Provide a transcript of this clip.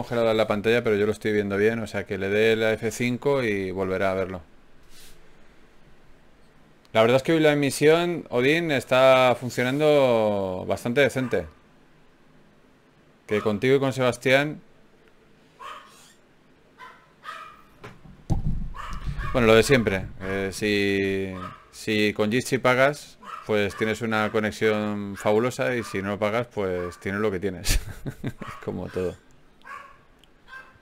congelada la pantalla, pero yo lo estoy viendo bien, o sea que le dé la F5 y volverá a verlo. La verdad es que hoy la emisión Odin está funcionando bastante decente. Que contigo y con Sebastián... Bueno, lo de siempre. Si con Jitsi pagas, pues tienes una conexión fabulosa, y si no pagas, pues tienes lo que tienes. Como todo.